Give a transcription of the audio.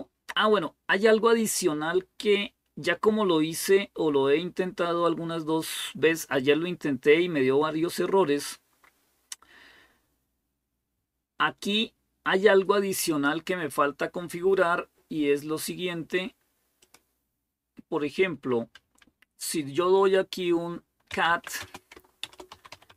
bueno, hay algo adicional que ya como lo hice o lo he intentado algunas 2 veces, ayer lo intenté y me dio varios errores. Aquí hay algo adicional que me falta configurar y es lo siguiente. Por ejemplo, si yo doy aquí un cat